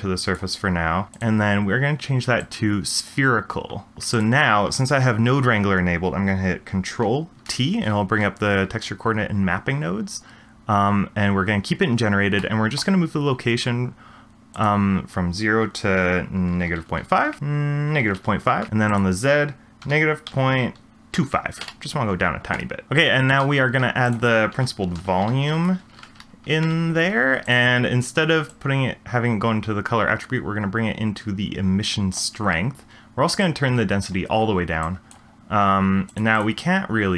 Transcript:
to the surface for now. And then we're going to change that to spherical. So now, since I have Node Wrangler enabled, I'm going to hit Control-T and it'll bring up the texture coordinate and mapping nodes. And we're going to keep it in generated, and we're just going to move the location from 0 to -0.5, -0.5, and then on the Z, -0.25. Just want to go down a tiny bit. Okay, and now we are going to add the principled volume in there, and instead of having it go into the color attribute, we're going to bring it into the emission strength. We're also going to turn the density all the way down. And now we can't really